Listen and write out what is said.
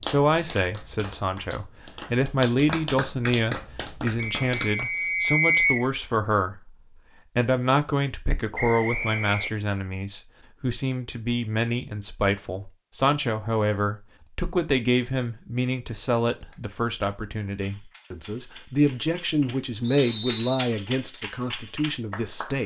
"So I say," said Sancho, "and if my lady Dulcinea is enchanted, so much the worse for her; and I'm not going to pick a quarrel with my master's enemies, who seem to be many and spiteful." Sancho, however, took what they gave him, meaning to sell it the first opportunity. The objection which is made would lie against the constitution of this state.